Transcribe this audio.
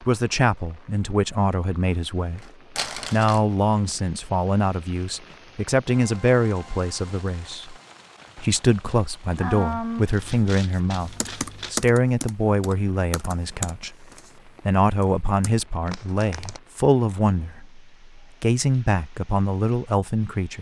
It was the chapel into which Otto had made his way, now long since fallen out of use, excepting as a burial place of the race. She stood close by the door, with her finger in her mouth, staring at the boy where he lay upon his couch. And Otto, upon his part, lay, full of wonder, gazing back upon the little elfin creature